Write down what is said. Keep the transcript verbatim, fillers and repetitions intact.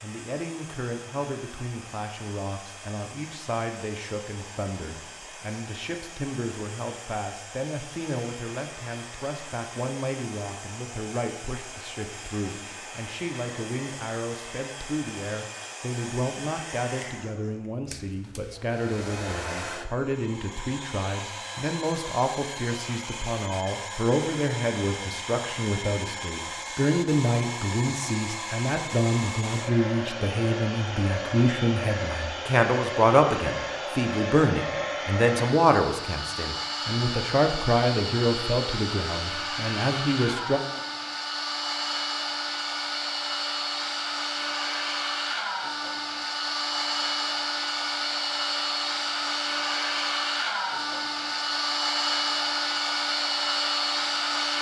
and the eddying current held her between the clashing rocks, and on each side they shook and thundered, and the ship's timbers were held fast. Then Athena with her left hand thrust back one mighty rock, and with her right pushed the ship through, and she, like a winged arrow, sped through the air, till they dwelt not gathered together in one city, but scattered over the land, parted into three tribes. Then most awful fear seized upon all, for over their head was destruction without escape. During the night the wind ceased, and at dawn they gladly reached the haven of the Acrisian headland. Candle was brought up again, feebly burning, and then some water was cast in. And with a sharp cry the hero fell to the ground, and as he was struck,